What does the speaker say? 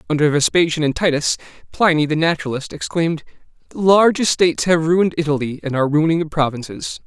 Under Vespasian and Titus, Pliny the naturalist exclaimed, "Large estates have ruined Italy and are ruining the provinces."